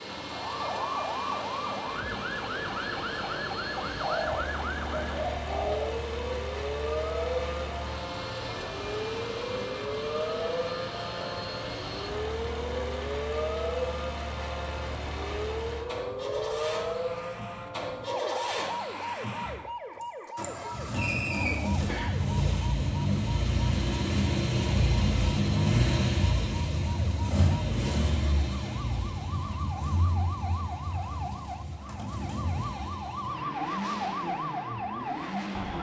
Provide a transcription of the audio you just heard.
(no speech)